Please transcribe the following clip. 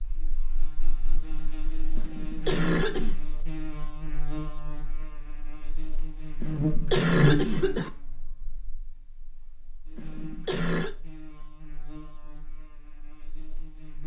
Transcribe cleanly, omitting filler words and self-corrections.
(no speech)